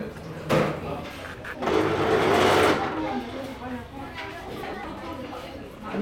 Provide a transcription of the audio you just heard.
(no speech)